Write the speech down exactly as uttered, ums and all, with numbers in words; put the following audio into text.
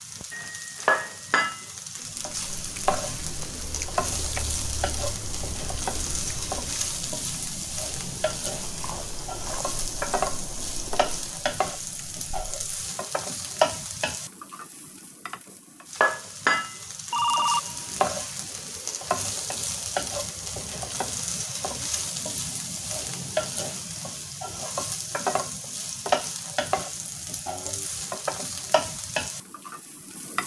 (no speech)